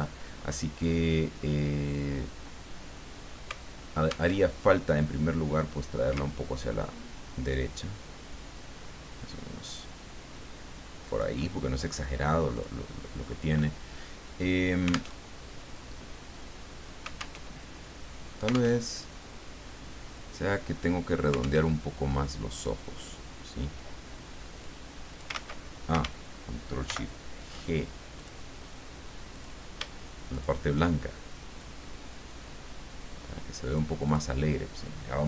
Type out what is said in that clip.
Así que haría falta en primer lugar pues traerla un poco hacia la derecha, más o menos por ahí, porque no es exagerado lo que tiene. Tal vez sea que tengo que redondear un poco más los ojos, ¿sí? Control Shift G, la parte blanca, para que se vea un poco más alegre, ¿sí?